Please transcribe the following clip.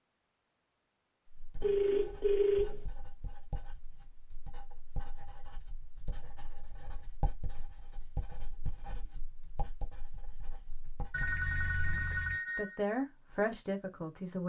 But there, fresh difficulties awaited.